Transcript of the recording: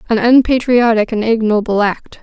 an unpatriotic and ignoble act.